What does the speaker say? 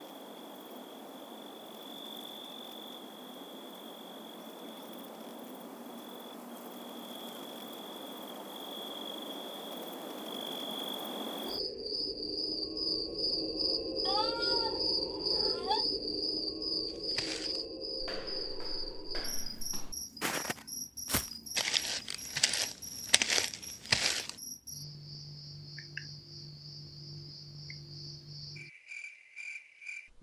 (no speech)